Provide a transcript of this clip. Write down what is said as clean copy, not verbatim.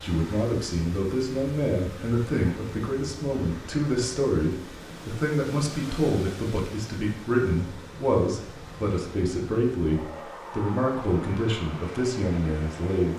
You would not have seen both this young man and the thing of the greatest moment to this story, the thing that must be told if the book is to be written, was, let us face it bravely, the remarkable condition of this young man's leg.